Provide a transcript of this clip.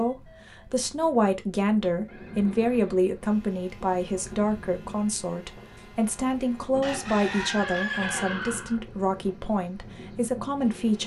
The snow-white gander, invariably accompanied by his darker consort, and standing close by each other on some distant rocky point, is a common feature